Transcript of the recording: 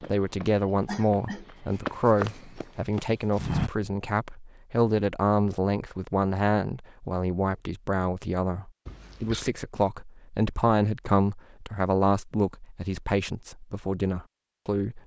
They were together once more, and the Crow, having taken off his prison cap, held it at arm's length with one hand, while he wiped his brow with the other. It was 6 o'clock, and Pine had come to have a last look at his patients before dinner.